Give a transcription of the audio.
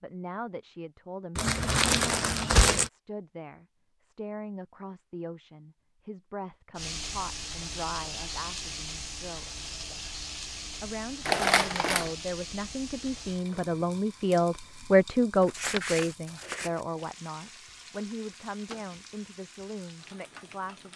But now that she had told him, he stood there, staring across the ocean, his breath coming hot and dry as ashes in his throat. Around the bend in the road there was nothing to be seen but a lonely field where 2 goats were grazing there or whatnot. When he would come down into the saloon to mix a glass of